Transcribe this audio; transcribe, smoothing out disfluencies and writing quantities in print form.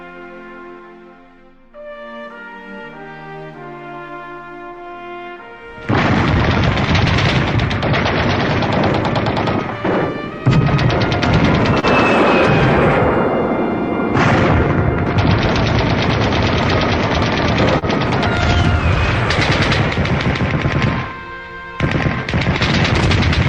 (no speech)